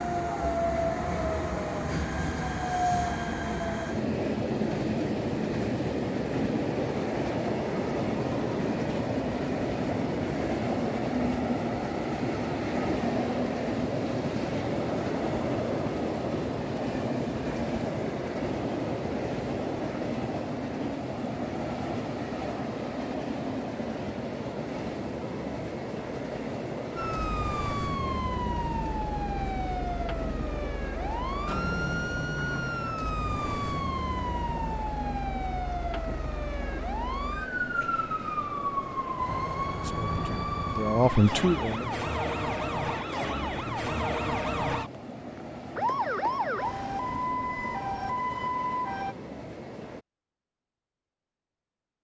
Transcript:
Draw from 2 there.